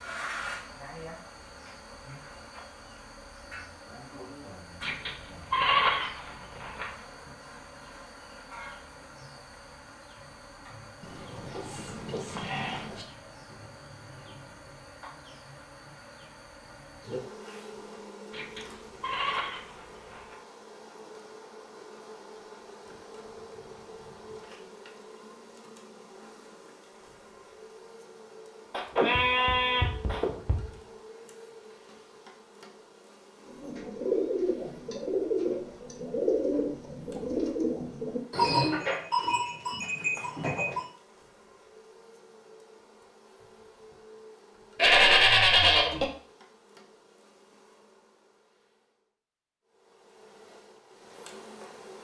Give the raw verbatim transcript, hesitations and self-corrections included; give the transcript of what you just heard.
(no speech)